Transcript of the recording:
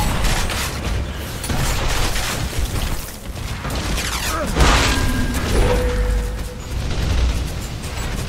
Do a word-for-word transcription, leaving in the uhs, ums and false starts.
(no speech)